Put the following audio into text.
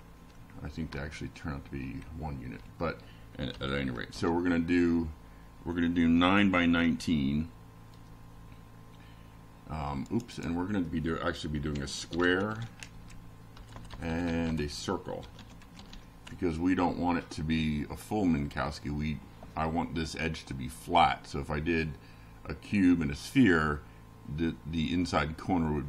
I think they actually turn out to be 1 unit, but at any rate, so we're going to do 9 by 19. Oops, and we're going to be actually doing a square and a circle, because we don't want it to be a full Minkowski. I want this edge to be flat. So if I did a cube and a sphere, the inside corner would